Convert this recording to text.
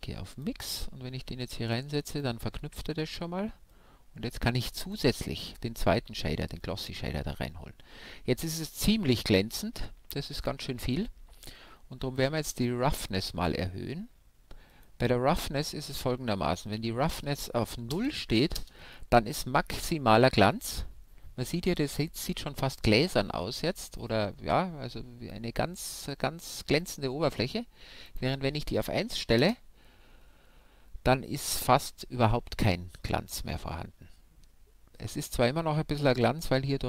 Gehe auf Mix und wenn ich den jetzt hier reinsetze, dann verknüpft er das schon mal. Und jetzt kann ich zusätzlich den zweiten Shader, den Glossy Shader, da reinholen. Jetzt ist es ziemlich glänzend, das ist ganz schön viel. Und darum werden wir jetzt die Roughness mal erhöhen. Bei der Roughness ist es folgendermaßen, wenn die Roughness auf 0 steht, dann ist maximaler Glanz. Man sieht ja, das sieht schon fast gläsern aus jetzt, oder ja, also eine ganz glänzende Oberfläche. Während wenn ich die auf 1 stelle, dann ist fast überhaupt kein Glanz mehr vorhanden. Es ist zwar immer noch ein bisschen ein Glanz, weil hier